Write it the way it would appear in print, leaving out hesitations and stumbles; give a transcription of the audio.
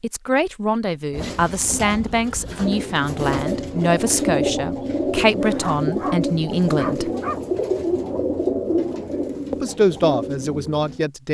Its great rendezvous are the sandbanks of Newfoundland, Nova Scotia, Cape Breton and New England. Columbus dozed off as it was not yet day.